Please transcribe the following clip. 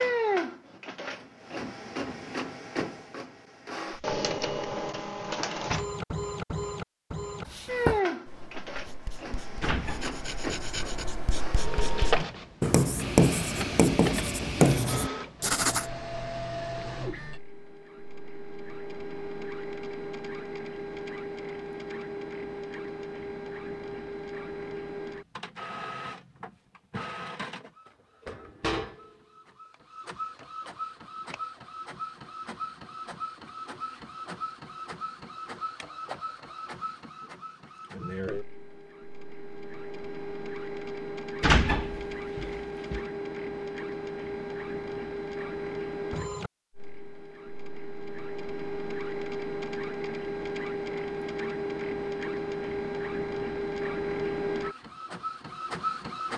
There.